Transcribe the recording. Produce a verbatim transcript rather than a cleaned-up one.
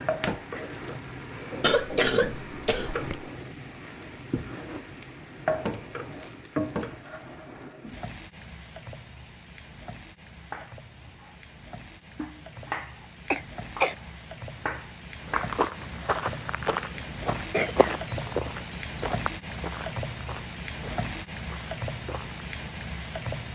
(no speech)